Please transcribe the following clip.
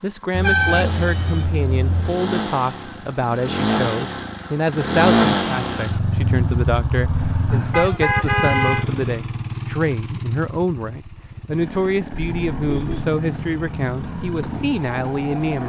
Miss Grammont let her companion hold the talk about as she chose. "It has a southeast aspect," she turned to the Doctor, "and so gets the sun most of the day. Strange, in her own right. A notorious beauty of whom, so history recounts, he was senilely enamoured.